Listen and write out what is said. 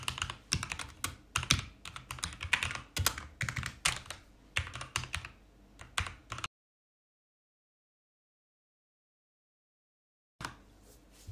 (no speech)